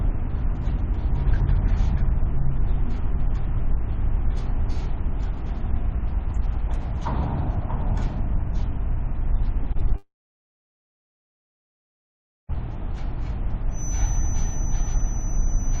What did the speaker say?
(no speech)